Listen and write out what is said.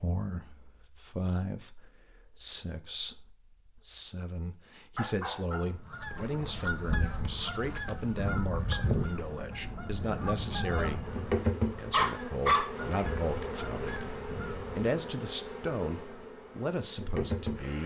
4, 5, 6, 7, he said slowly, wetting his finger and making straight up and down marks on the window ledge. "It is not necessary," answered Nicole, not at all confounded. "And as to the stone, let us suppose it to be